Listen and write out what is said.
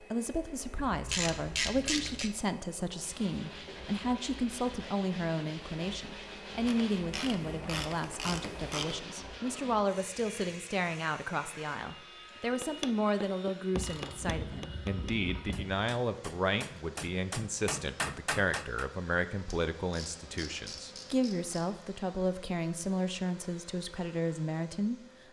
Elizabeth was surprised, however, that Wickham should consent to such a scheme, and had she consulted only her own inclination, any meeting with him would have been the last object of her wishes. Mr. Waller was still sitting staring out across the aisle. There was something more than a little gruesome in the sight of him. Indeed, the denial of the right would be inconsistent with the character of American political institutions. Give yourself the trouble of carrying similar assurances to his creditors in Meryton,